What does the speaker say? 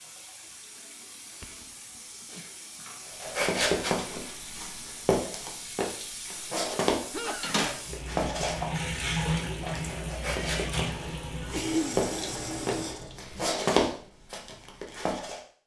(no speech)